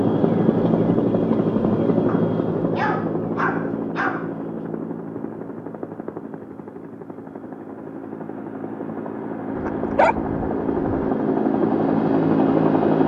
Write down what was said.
(no speech)